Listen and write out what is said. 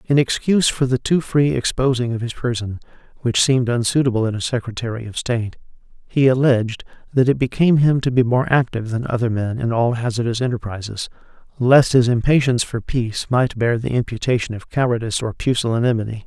in excuse for the too free exposing of his person, which seemed unsuitable in a Secretary of State. He alleged that it became him to be more active than other men in all hazardous enterprises, lest his impatience for peace might bear the imputation of cowardice or pusillanimity.